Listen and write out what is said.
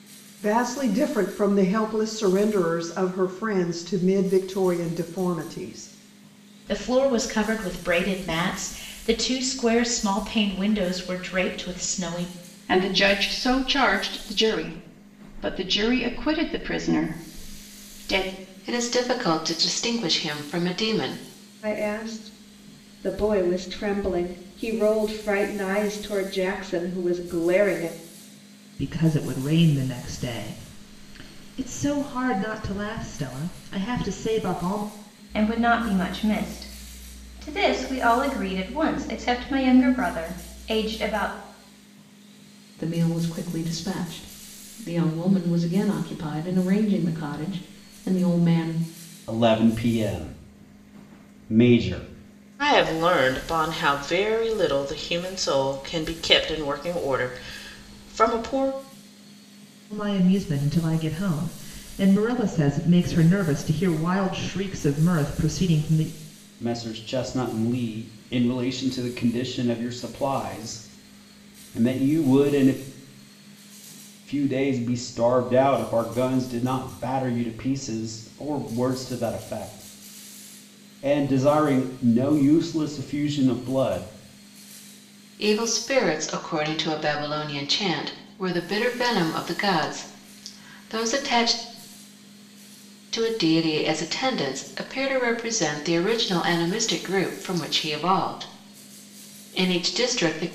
vastly different from the helpless surrenderers of her friends to mid-Victorian deformities. The floor was covered with braided mats. The 2 square small-pane windows were draped with snowy. And the judge so charged the jury. But the jury acquitted the prisoner. Dead. It is difficult to distinguish him from a demon, I asked. The boy was trembling. He rolled frightened eyes toward Jackson, who was glaring at. Because it would rain the next day. It's so hard not to laugh, Stella. I have to save up all. And would not be much missed. To this we all agreed at once, except my younger brother, aged about. The meal was quickly dispatched. The young woman was again occupied in arranging the cottage, and the old man. 11 p.m. Major. I have learned upon how very little the human soul can be kept in working order from a poor. My amusement until I get home, and Marilla says it makes her nervous to hear wild shrieks of mirth proceeding from the. Messrs. Chestnut and Lee, in relation to the condition of your supplies, and that you would in a few days be starved out if our guns did not batter you to pieces, or words to that effect, and desiring no useless effusion of blood. Evil spirits, according to a Babylonian chant, were the bitter venom of the gods. Those attached to a deity as attendants appear to represent the original animistic group from which he evolved. In each district, the